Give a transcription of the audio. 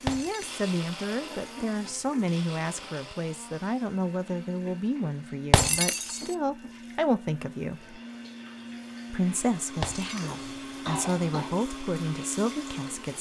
Yes, said the Emperor, but there are so many who ask for a place that I don't know whether there will be one for you, but still, I will think of you. Princess was to have, and so they were both put into silver caskets